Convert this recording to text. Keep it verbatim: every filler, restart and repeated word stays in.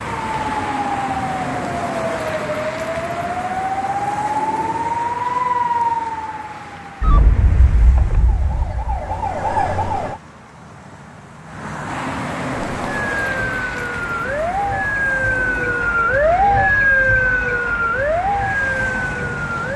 (no speech)